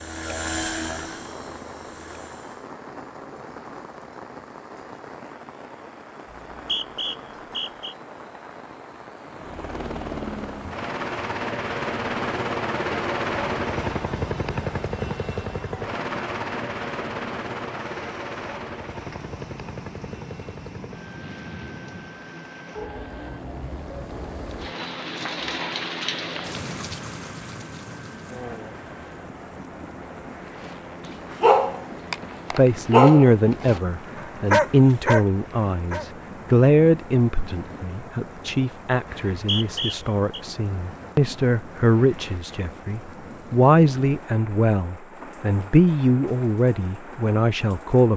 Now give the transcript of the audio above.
Face leaner than ever, and in-turning eyes glared impotently at the chief actors in this historic scene. Minister her riches, Geoffrey, wisely and well, and be you all ready when I shall call